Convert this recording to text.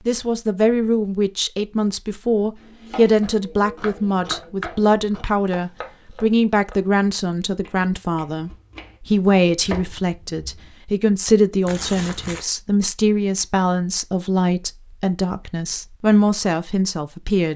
This was the very room which, 8 months before, he had entered black with mud, with blood and powder, bringing back the grandson to the grandfather. He weighed, he reflected, he considered the alternatives, the mysterious balance of light and darkness, when Morcerf himself appeared.